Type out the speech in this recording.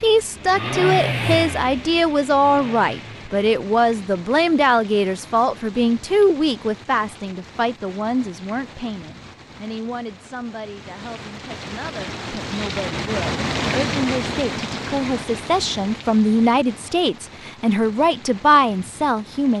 He stuck to it. His idea was all right, but it was the blamed alligator's fault for being too weak with fasting to fight the ones as weren't painted. And he wanted somebody to help him catch another, but nobody would. Urging her state to declare her secession from the United States and her right to buy and sell human